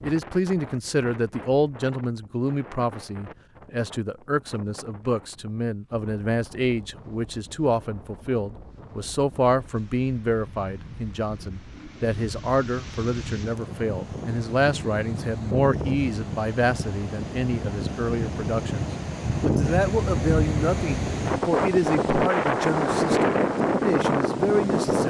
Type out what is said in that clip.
It is pleasing to consider that the old gentleman's gloomy prophecy as to the irksomeness of books to men of an advanced age, which is too often fulfilled, was so far from being verified in Johnson that his ardor for literature never failed, and his last writings had more ease and vivacity than any of his earlier productions. But that will avail you nothing, for it is a part of the general system. Imitation is very necessary.